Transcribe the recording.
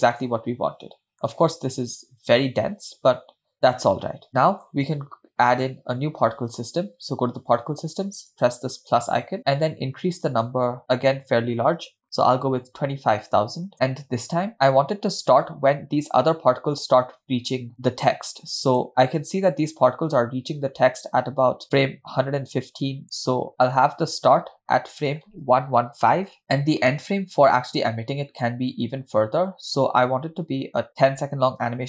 exactly what we wanted. Of course, this is very dense, but that's all right. Now we can add in a new particle system. So go to the particle systems, press this plus icon, and then increase the number again fairly large. So I'll go with 25,000. And this time I wanted to start when these other particles start reaching the text. So I can see that these particles are reaching the text at about frame 115. So I'll have the start at frame 115, and the end frame for actually emitting it can be even further. So I want it to be a 10-second long animation